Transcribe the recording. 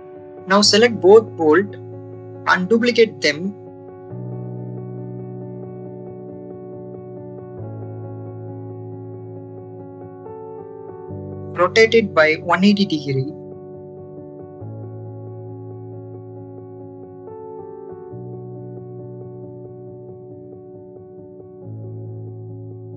Now select both bolt and duplicate them. Rotate it by 180 degrees.